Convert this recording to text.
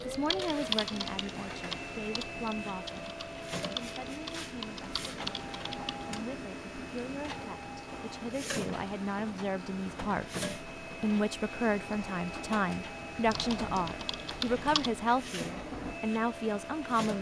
This morning I was working at an orchard, gay with plum blossom, when suddenly there came a gust of wind, and with it a peculiar effect, which hitherto I had not observed in these parts, and which recurred from time to time. Introduction to R. He recovered his health here, and now feels uncommonly